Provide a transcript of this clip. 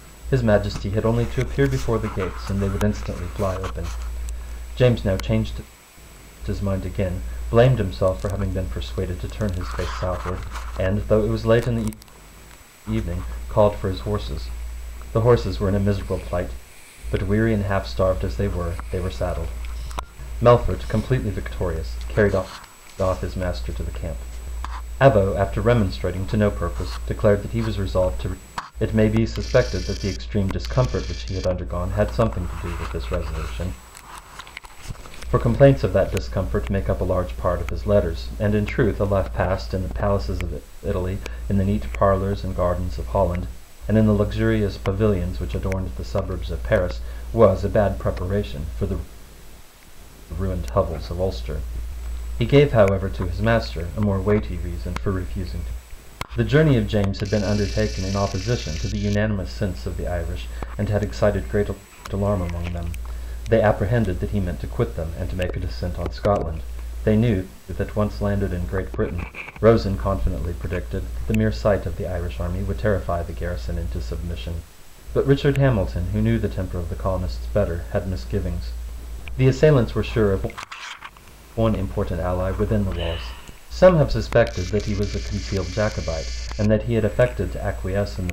His Majesty had only to appear before the gates, and they would instantly fly open. James now changed his mind again, blamed himself for having been persuaded to turn his face southward, and, though it was late in the evening, called for his horses. The horses were in a miserable plight, but weary and half-starved as they were saddled. Melfort, completely victorious, carried off his master to the camp. Avaux, after remonstrating to no purpose, declared that he was resolved to It may be suspected that the extreme discomfort which he had undergone had something to do with this resolution, for complaints of that discomfort make up a large part of his letters, and in truth a life passed in the palaces of Italy, in the neat parlours and gardens of Holland, and in the luxurious pavilions which adorned the suburbs of Paris, was a bad preparation for the ruined hovels of Ulster. He gave, however, to his master a more weighty reason for refusing to. The journey of James had been undertaken in opposition to the unanimous sense of the Irish, and had excited great alarm among them. They apprehended that he meant to quit them, and to make a descent on Scotland. They knew that once landed in Great Britain, Rosen confidently predicted that the mere sight of the Irish army would terrify the garrison into submission. But Richard Hamilton, who knew the temper of the colonists better, had misgivings. The assailants were sure of one important ally within the walls. Some have suspected that he was a concealed Jacobite, and that he had affected to acquiesce in